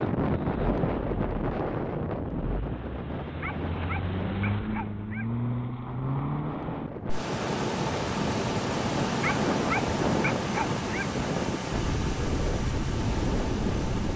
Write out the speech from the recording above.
(no speech)